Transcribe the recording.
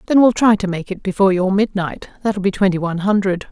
Then we'll try to make it before your midnight. That'll be 2100.